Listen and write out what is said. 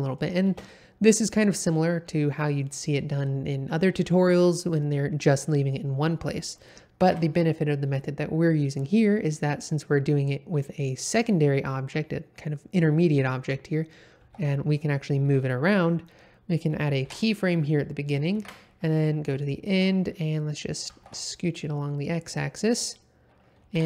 a little bit. And this is kind of similar to how you'd see it done in other tutorials when they're just leaving it in one place. But the benefit of the method that we're using here is that since we're doing it with a secondary object, a kind of intermediate object here, and we can actually move it around, we can add a keyframe here at the beginning and then go to the end, and let's just scooch it along the x-axis.